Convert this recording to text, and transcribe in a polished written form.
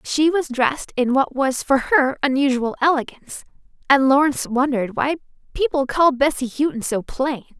She was dressed in what was for her unusual elegance, and Lawrence wondered why people called Bessie Houghton so plain.